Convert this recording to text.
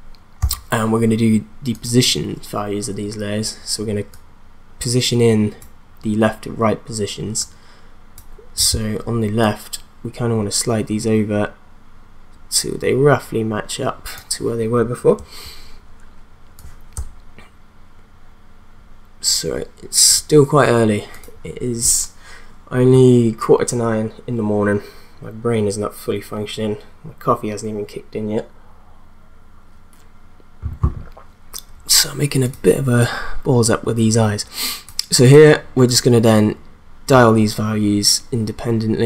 and we're going to do the position values of these layers. So we're going to position in the left and right positions. So on the left, we kind of want to slide these over so they roughly match up to where they were before. So it's still quite early. It is only 8:45 in the morning. My brain is not fully functioning. My coffee hasn't even kicked in yet. So I'm making a bit of a balls up with these eyes. So here we're just going to then dial these values independently.